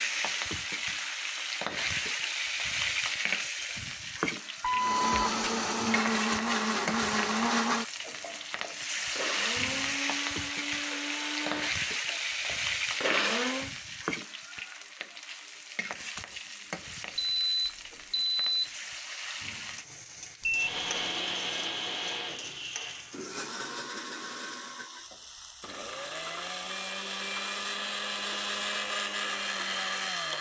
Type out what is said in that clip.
(no speech)